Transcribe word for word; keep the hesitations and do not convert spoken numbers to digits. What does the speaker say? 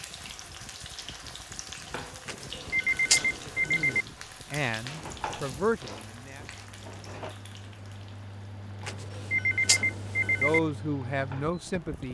and perverting those who have no sympathy